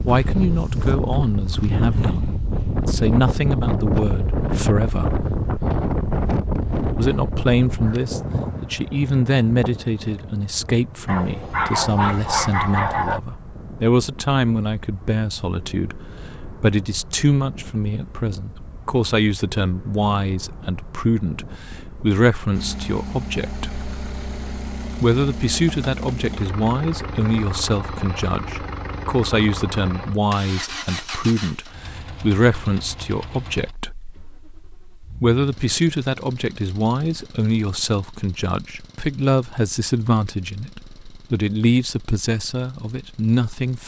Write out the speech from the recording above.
Why can you not go on as we have done? Say nothing about the word forever. Was it not plain from this that she even then meditated an escape from me to some less sentimental lover? There was a time when I could bear solitude, but it is too much for me at present. Of course I use the term wise and prudent with reference to your object. Whether the pursuit of that object is wise, only yourself can judge. Of course I use the term wise and prudent with reference to your object. Whether the pursuit of that object is wise, only yourself can judge. Perfect love has this advantage in it, that it leaves the possessor of it nothing